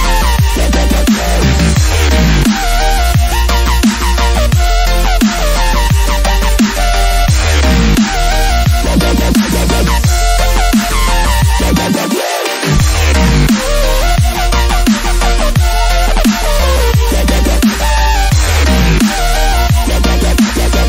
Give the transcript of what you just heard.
(no speech)